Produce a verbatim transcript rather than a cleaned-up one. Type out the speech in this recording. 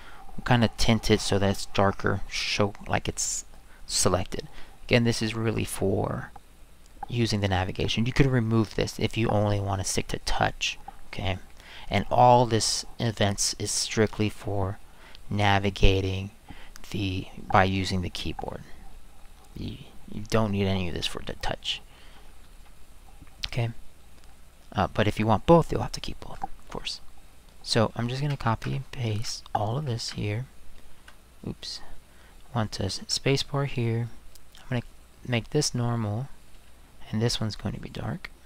kind of tint it so that it's darker, show like it's selected. Again, this is really for using the navigation. You could remove this if you only want to stick to touch, okay? And all this events is strictly for navigating the by using the keyboard. You, you don't need any of this for the touch, okay? Uh, but if you want both, you'll have to keep both, of course. So I'm just going to copy and paste all of this here. Oops. Want a spacebar here. I'm going to make this normal, and this one's going to be dark.